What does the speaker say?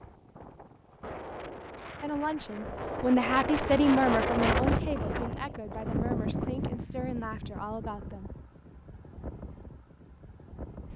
And on luncheon, when the happy, steady murmur from their own table seemed echoed by the murmurs, clink, and stir and laughter all about them.